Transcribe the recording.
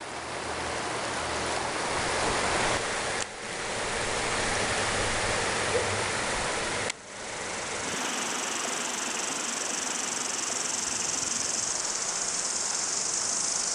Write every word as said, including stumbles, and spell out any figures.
(no speech)